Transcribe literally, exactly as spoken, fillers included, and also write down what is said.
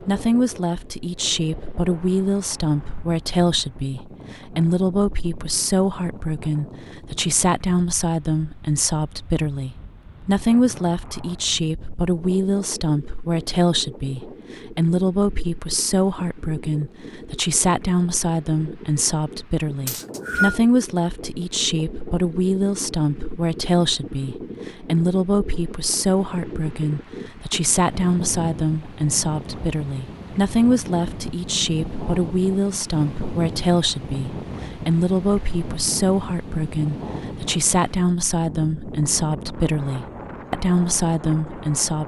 Nothing was left to each sheep but a wee little stump where a tail should be, and Little Bo Peep was so heartbroken that she sat down beside them and sobbed bitterly. Nothing was left to each sheep but a wee little stump where a tail should be, and Little Bo Peep was so heartbroken that she sat down beside them and sobbed bitterly. Nothing was left to each sheep but a wee little stump where a tail should be, and Little Bo Peep was so heartbroken that she sat down beside them and sobbed bitterly. Nothing was left to each sheep but a wee little stump where a tail should be, and Little Bo Peep was so heartbroken that she sat down beside them and sobbed bitterly. Sat down beside them and sobbed